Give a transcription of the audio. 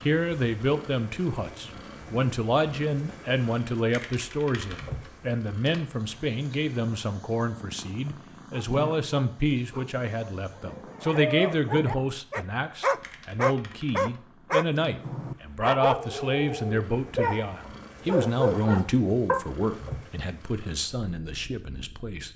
Here they built them 2 huts, one to lodge in and one to lay up their stores in, and the men from Spain gave them some corn for seed, as well as some peas which I had left them. So they gave their good hosts an axe, an old key, and a knife, and brought off the slaves in their boat to the isle. He was now grown too old for work, and had put his son in the ship in his place.